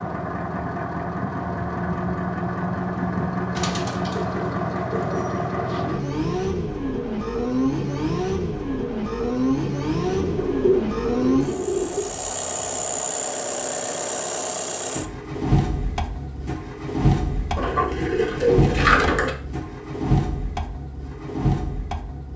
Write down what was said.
(no speech)